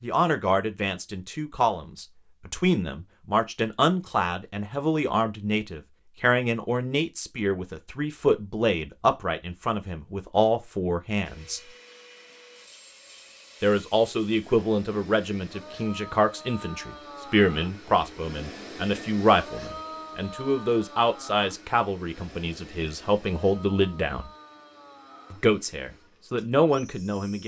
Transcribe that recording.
The honor guard advanced in 2 columns. Between them marched an unclad and heavily armed native, carrying an ornate spear with a 3-foot blade upright in front of him with all 4 hands. There is also the equivalent of a regiment of King Jaikark's infantry, spearmen, crossbowmen, and a few riflemen, and 2 of those outsized cavalry companies of his helping hold the lid down. Goat's hair, so that no one could know him again.